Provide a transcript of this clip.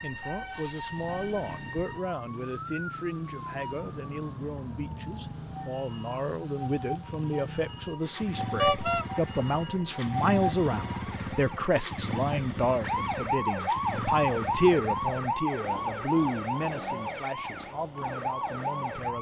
In front was a small lawn, girt round with a thin fringe of haggard and ill-grown beeches, all gnarled and withered from the effects of the sea spray, up the mountains for miles around, their crests lying dark and forbidding, piled tier upon tier, the blue, menacing flashes hovering about them momentarily